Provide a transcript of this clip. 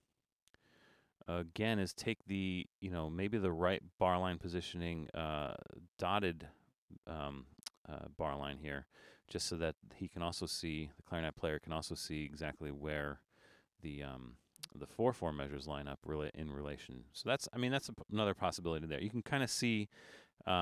again, is take the, maybe the right bar line positioning, dotted bar line here, just so that he can also see, the clarinet player can also see exactly where the 4/4 measures line up in relation. So that's another possibility there. You can kind of see